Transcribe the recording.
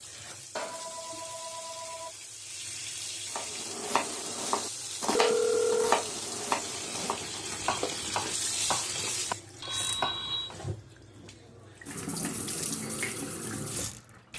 (no speech)